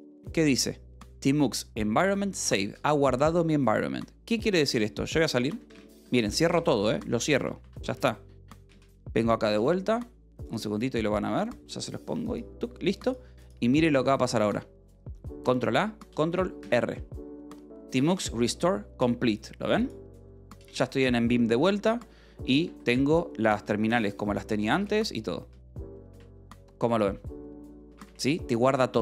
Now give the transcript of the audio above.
¿Qué dice? Tmux environment save, ha guardado mi environment. ¿Qué quiere decir esto? Yo voy a salir. Miren, cierro todo, lo cierro. Ya está. Vengo acá de vuelta. Un segundito y lo van a ver. Ya se los pongo y ¡tuc! Listo. Y miren lo que va a pasar ahora. Control A, Control R. Tmux restore complete. ¿Lo ven? Ya estoy en Vim de vuelta. Y tengo las terminales como las tenía antes y todo. ¿Cómo lo ven? ¿Sí? Te guarda todo.